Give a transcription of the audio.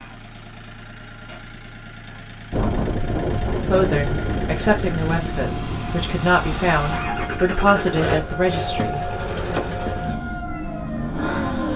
Clothing, excepting the waistcoat, which could not be found, were deposited at the registry.